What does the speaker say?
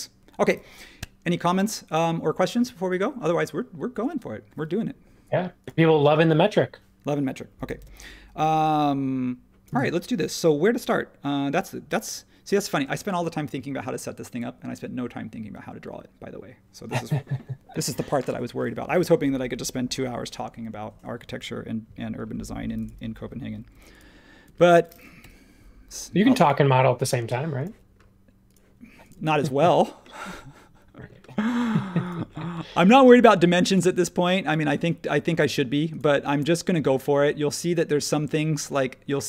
Okay. Any comments or questions before we go? Otherwise, we're going for it. We're doing it. Yeah. People loving the metric. Loving metric. Okay. All right, let's do this. So where to start? See, that's funny. I spent all the time thinking about how to set this thing up, and I spent no time thinking about how to draw it, by the way. So this is the part that I was worried about. I was hoping that I could just spend 2 hours talking about architecture and urban design in Copenhagen. But you can talk and model at the same time, right? Not as well. I'm not worried about dimensions at this point. I mean, I think I should be, but I'm just going to go for it. You'll see that there's some things like you'll